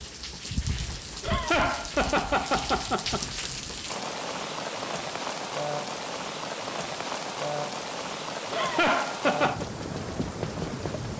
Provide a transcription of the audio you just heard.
(no speech)